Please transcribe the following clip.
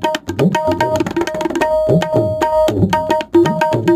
(no speech)